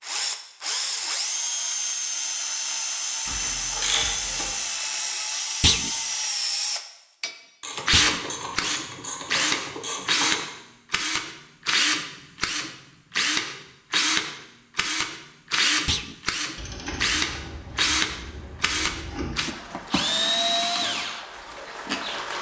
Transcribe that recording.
(no speech)